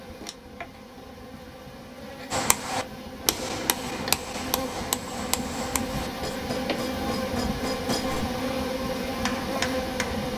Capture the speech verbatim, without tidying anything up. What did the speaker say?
(no speech)